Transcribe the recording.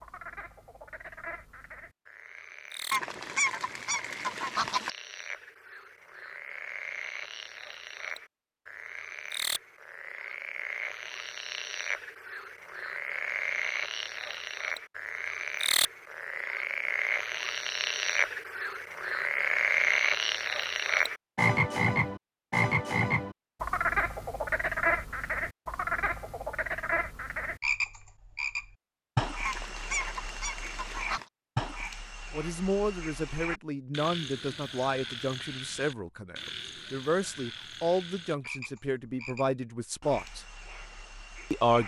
What is more, there is apparently none that does not lie at the junction of several canals. Conversely, all the junctions appear to be provided with spots. We are